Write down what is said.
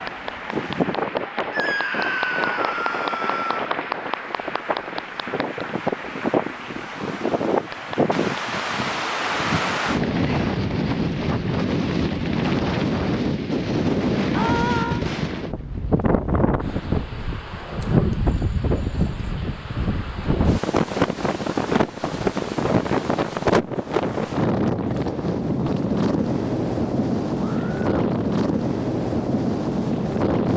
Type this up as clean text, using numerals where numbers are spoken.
(no speech)